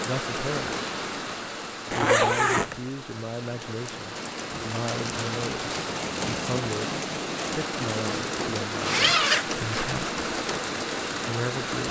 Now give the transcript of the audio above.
That's a choice. Your mind is fused with my imagination. Mine, I know it. With hunger, fix mine to your mind. And yes, wherever great